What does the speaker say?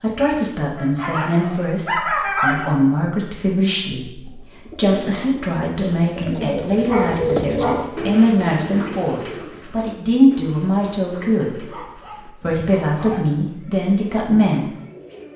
I tried to stop them saying N first and on Margaret feverishly, just as he tried to make an lady laugh with it in their knives and forks, but it didn't do a mite of good. First they laughed at me, then they got mad.